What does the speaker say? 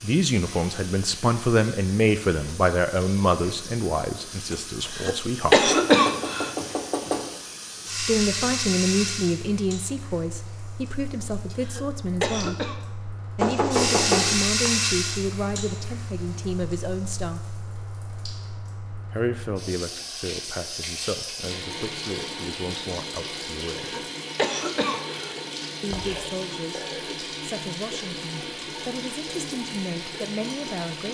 These uniforms had been spun for them and made for them by their own mothers and wives and sisters or sweethearts. During the fighting in the mutiny of Indian sepoys, he proved himself a good swordsman as well, and even when he became commander-in-chief, he would ride with a tent-pegging team of his own staff. Harry felt the electric field pass to himself, and with a quick sword, he was once more out in the way. Being good soldiers, such as Washington, but it is interesting to note that many of our great